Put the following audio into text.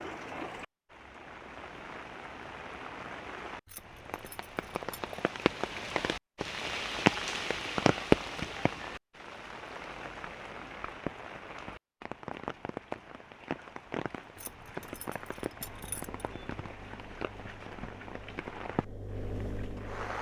(no speech)